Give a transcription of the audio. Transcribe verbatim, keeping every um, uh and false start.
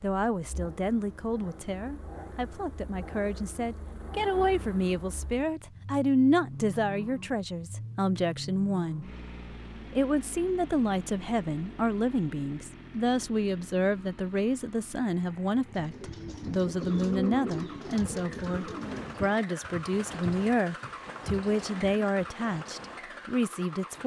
Though I was still deadly cold with terror, I plucked at my courage and said, "Get away from me, evil spirit! I do not desire your treasures." Objection one. It would seem that the lights of heaven are living beings. Thus we observe that the rays of the sun have one effect, those of the moon another, and so forth. Bread is produced when the earth, to which they are attached, received its